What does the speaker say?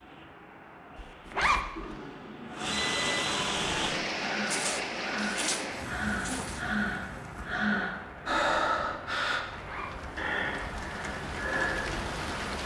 (no speech)